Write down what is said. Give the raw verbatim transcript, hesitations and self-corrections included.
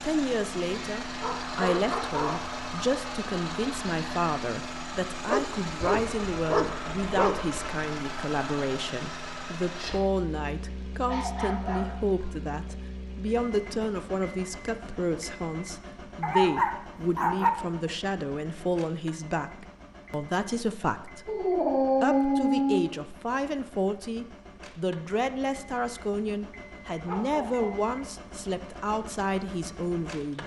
Ten years later, I left home just to convince my father that I could rise in the world without his kindly collaboration. The poor knight constantly hoped that, beyond the turn of one of these cutthroats' horns, they would leap from the shadow and fall on his back. Well, that is a fact. Up to the age of five and forty, the dreadless Tarasconian had never once slept outside his own room.